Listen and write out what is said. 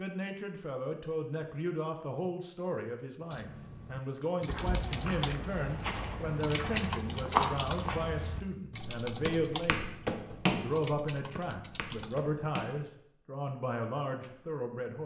good-natured fellow told Nekhludoff the whole story of his life, and was going to question him in turn when their attention was aroused by a student and a veiled lady who drove up in a trap with rubber tires drawn by a large thoroughbred horse.